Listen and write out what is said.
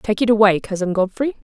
Take it away, Cousin Godfrey.